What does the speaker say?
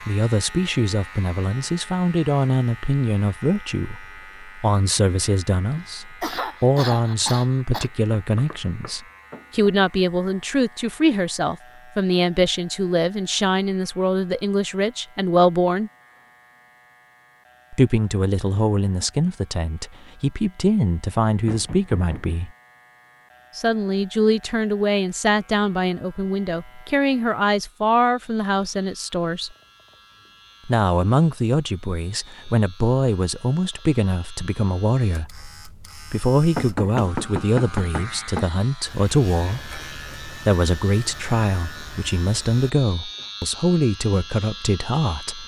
The other species of benevolence is founded on an opinion of virtue, on services done us, or on some particular connections. He would not be able in truth to free herself from the ambition to live and shine in this world of the English rich and well-born. Stooping to a little hole in the skin of the tent, he peeped in to find who the speaker might be. Suddenly, Julie turned away and sat down by an open window, carrying her eyes far from the house and its stores. Now, among the Ojibways, when a boy was almost big enough to become a warrior, before he could go out with the other braves to the hunt or to war, there was a great trial which he must undergo, wholly to a corrupted heart,